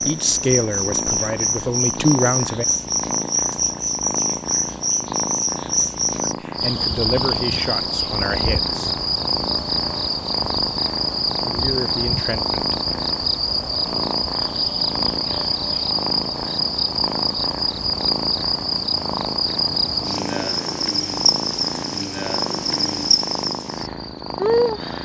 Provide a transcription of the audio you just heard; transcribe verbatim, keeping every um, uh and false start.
Each scaler was provided with only two rounds of and could deliver his shots on our heads. The rear of the entrenchment.